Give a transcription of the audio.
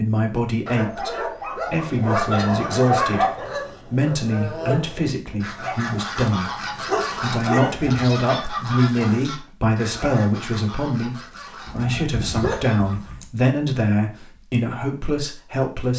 My body ached. Every muscle was exhausted. Mentally and physically, he was done. Had I not been held up, willy-nilly, by the spell which was upon me, I should have sunk down, then and there, in a hopeless, helpless